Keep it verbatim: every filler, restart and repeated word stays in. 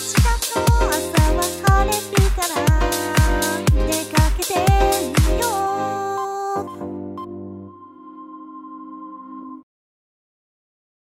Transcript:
(no speech)